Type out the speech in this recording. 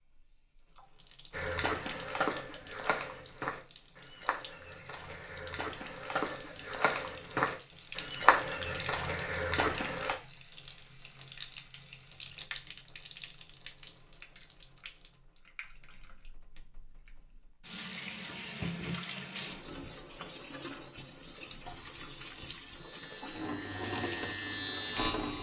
(no speech)